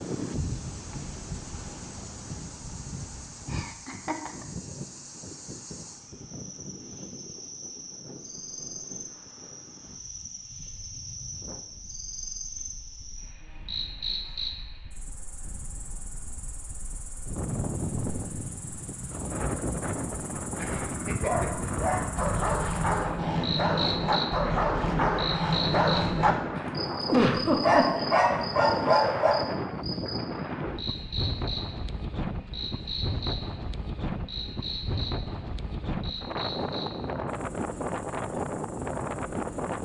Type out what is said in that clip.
(no speech)